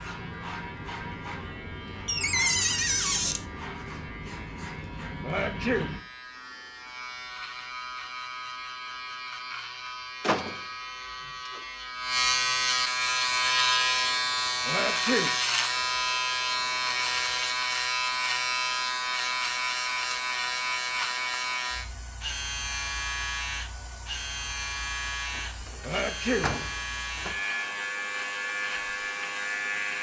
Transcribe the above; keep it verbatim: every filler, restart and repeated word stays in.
Action! Action! Action!